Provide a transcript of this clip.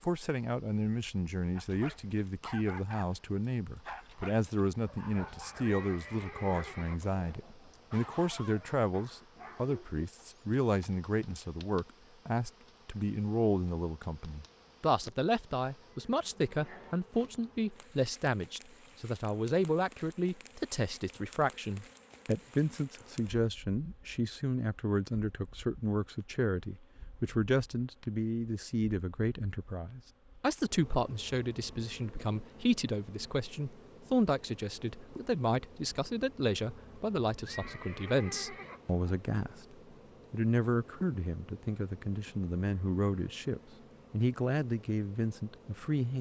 Before setting out on their mission journeys they used to give the key of the house to a neighbor, but as there was nothing in it to steal, there was little cause for anxiety. In the course of their travels, other priests, realizing the greatness of the work, asked to be enrolled in the little company. Thus, if the left eye was much thicker and fortunately less damaged, so that I was able accurately to test its refraction. At Vincent's suggestion, she soon afterwards undertook certain works of charity, which were destined to be the seed of a great enterprise. As the two partners showed a disposition to become heated over this question, Thorndyke suggested that they might discuss it at leisure by the light of subsequent events. Paul was aghast. It had never occurred to him to think of the condition of the men who rowed his ships, and he gladly gave Vincent a free hand